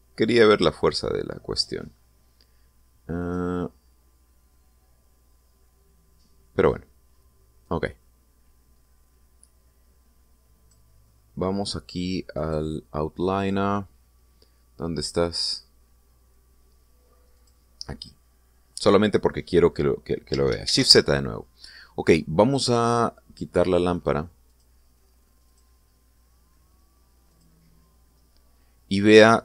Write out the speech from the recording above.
Quería ver la fuerza de la cuestión. Pero bueno. Ok. Vamos aquí al outliner. ¿Dónde estás? Aquí. Solamente porque quiero que lo vea. Shift Z de nuevo. Ok, vamos a quitar la lámpara. Y vea